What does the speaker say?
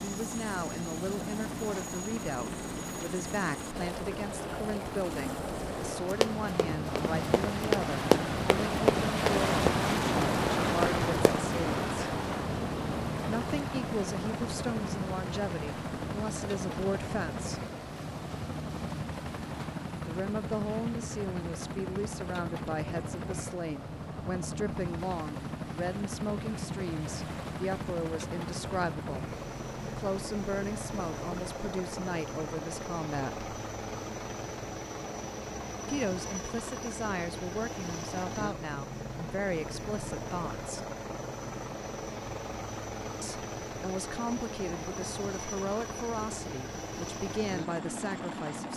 He was now in the little inner court of the redoubt, with his back planted against the Corinth building, a sword in one hand, a rifle in the other, holding open the door which guarded its assailants. Nothing equals a heap of stones in longevity, unless it is a board fence. The rim of the hole in the ceiling was speedily surrounded by heads of the slain, whence dripping long, red and smoking streams. The uproar was indescribable. Close and burning smoke almost produced night over this combat. Tito's implicit desires were working themselves out now in very explicit thoughts, and was complicated with a sort of heroic ferocity which began by the sacrifice of